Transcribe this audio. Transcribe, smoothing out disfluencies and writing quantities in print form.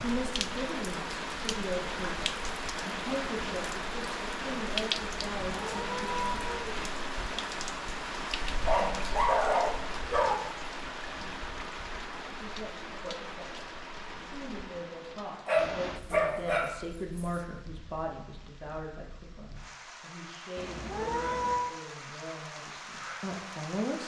A sacred martyr whose body was devoured by Clipon, and whose shade was royal majesty. Followers?